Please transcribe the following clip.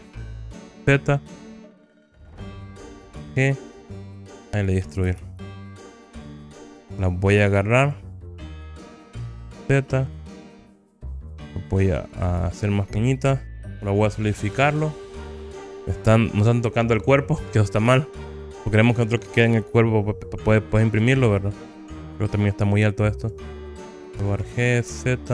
Z, G. Ahí le destruir. Las voy a agarrar. Z. Las voy a hacer más pequeñitas. Ahora voy a solidificarlo. Nos están tocando el cuerpo, que eso está mal. Porque queremos que otro que quede en el cuerpo puede imprimirlo, ¿verdad? Pero también está muy alto esto. G, Z.